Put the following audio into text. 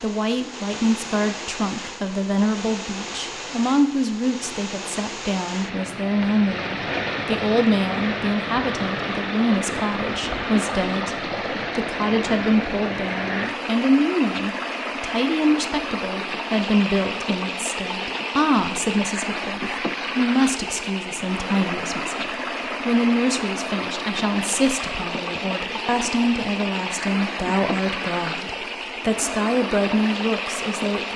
the white, lightning-scarred trunk of the venerable beech, among whose roots they had sat down, was there no more. The old man, the inhabitant of the ruinous cottage, was dead. The cottage had been pulled down, and a new one, tidy and respectable, had been built in its stead. "Ah," said Mrs. Wentworth, "you must excuse this untidiness, Miss Eyre. When the nursery is finished, I shall insist upon your order. Everlasting to everlasting, thou art God." That sky of brightening looks as though it